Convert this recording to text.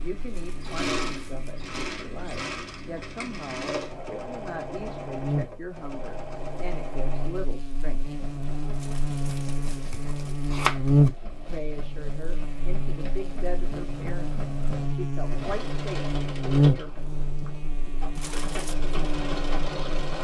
You can eat quantities of it if you like, yet somehow it will not easily check your hunger, and it gives little strength. Ray assured her, into the big bed of her parents. She felt quite safe with her